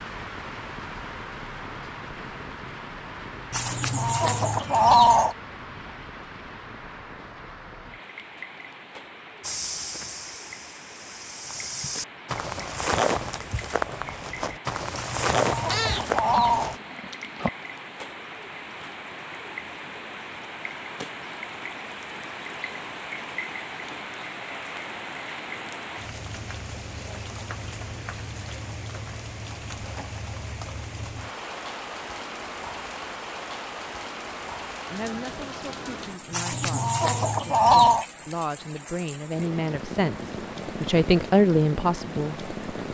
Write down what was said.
I have nothing so frequent in our thoughts as to lodge in the brain of any man of sense, which I think utterly impossible.